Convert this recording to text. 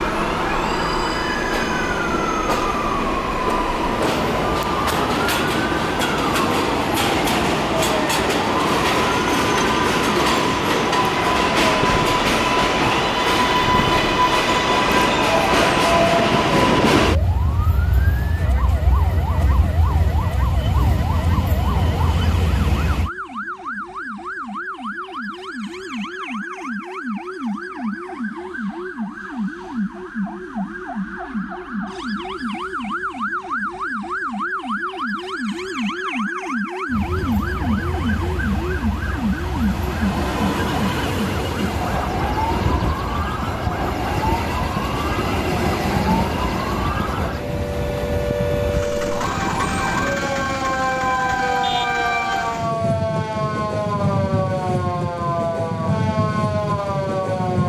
(no speech)